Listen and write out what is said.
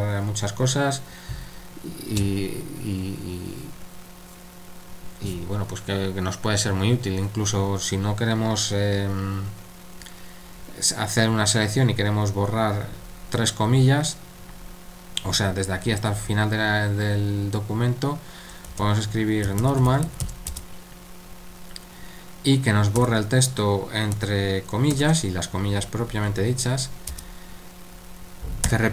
muchas cosas y bueno, pues que nos puede ser muy útil. Incluso si no queremos hacer una selección y queremos borrar 3 comillas, o sea, desde aquí hasta el final del documento, podemos escribir normal y que nos borre el texto entre comillas y las comillas propiamente dichas, que